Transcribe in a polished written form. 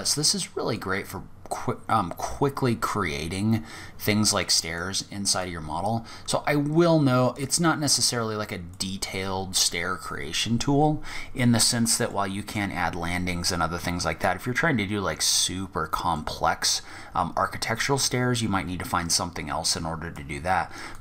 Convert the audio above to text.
This is really great for quickly creating things like stairs inside of your model. So I will know it's not necessarily like a detailed stair creation tool in the sense that while you can add landings and other things like that, if you're trying to do like super complex architectural stairs, you might need to find something else in order to do that.